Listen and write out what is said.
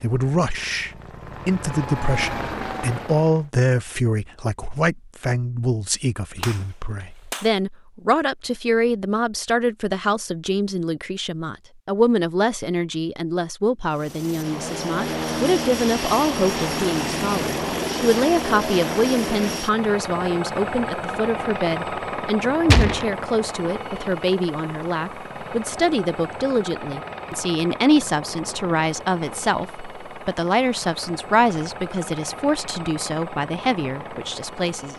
They would rush into the depression in all their fury, like white-fanged wolves eager for human prey. Then, wrought up to fury, the mob started for the house of James and Lucretia Mott. A woman of less energy and less willpower than young Mrs. Mott would have given up all hope of being a scholar. She would lay a copy of William Penn's ponderous volumes open at the foot of her bed, and drawing her chair close to it, with her baby on her lap, would study the book diligently. See in any substance to rise of itself, but the lighter substance rises because it is forced to do so by the heavier, which displaces it.